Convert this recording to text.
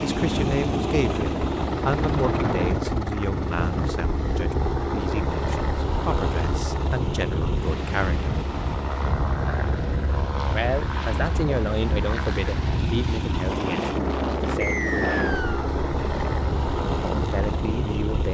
His Christian name was Gabriel, and on working days he was a young man of sound judgment, easy motions, proper dress, and general good character. "Well, as that's in your line, I don't forbid it. Leave him in the county, anyhow," said Coogan. Until Delagny knew of